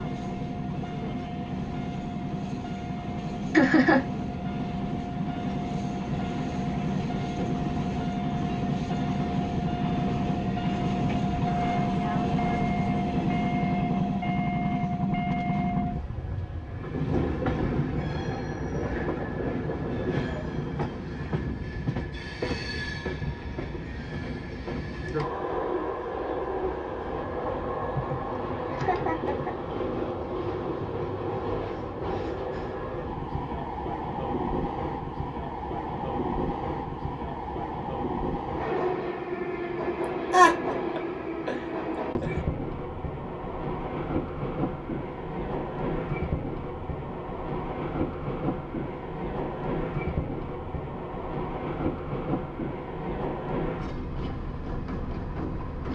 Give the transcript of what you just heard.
(no speech)